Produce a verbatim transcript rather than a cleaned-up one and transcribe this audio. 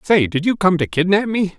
Say, did you come to kidnap me?